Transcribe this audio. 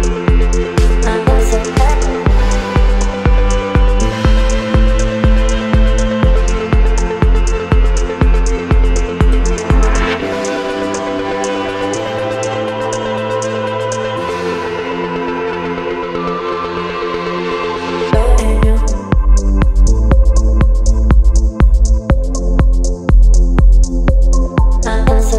(no speech)